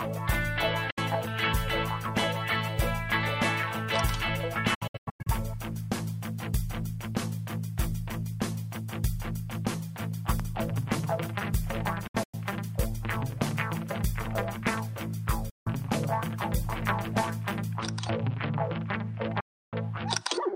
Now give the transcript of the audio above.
(no speech)